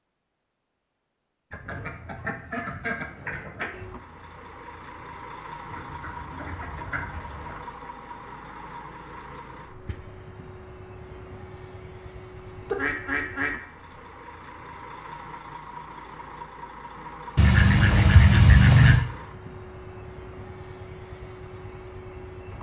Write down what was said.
(no speech)